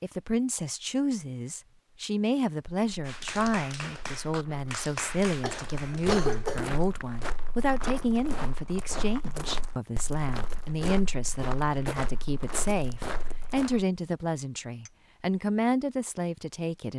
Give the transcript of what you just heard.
If the princess chooses, she may have the pleasure of trying if this old man is so silly as to give a new one for an old one, without taking anything for the exchange. Of this lamp, and the interest that Aladdin had to keep it safe, entered into the pleasantry, and commanded the slave to take it